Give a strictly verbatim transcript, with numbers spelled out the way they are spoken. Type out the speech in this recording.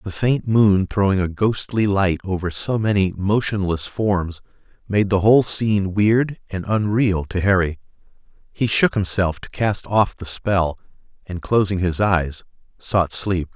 The faint moon throwing a ghostly light over so many motionless forms made the whole scene weird and unreal to Harry. He shook himself to cast off the spell, and closing his eyes, sought sleep.